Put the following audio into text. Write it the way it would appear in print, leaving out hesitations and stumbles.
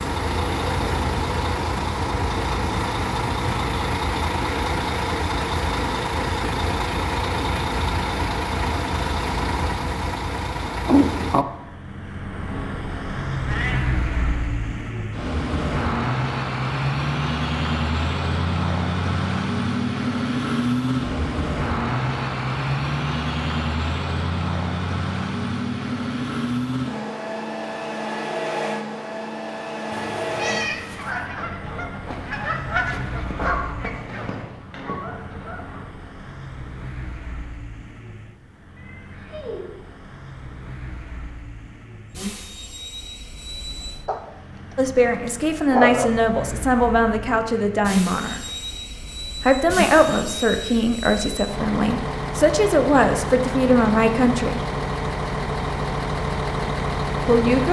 Bearing escaped from the Knights and Nobles assembled around the couch of the dying monarch. "I've done my utmost, Sir King," Arcee said firmly, "such as it was, for the freedom of my country. Will you go